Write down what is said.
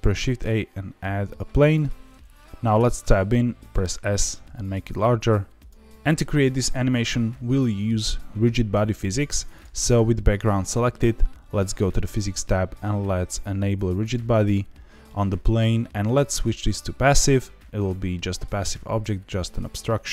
press Shift A and add a plane. Now let's tab in, press S and make it larger. And to create this animation, we'll use rigid body physics. So with the background selected, let's go to the physics tab and let's enable rigid body on the plane, and let's switch this to passive. It will be just a passive object, just an obstruction.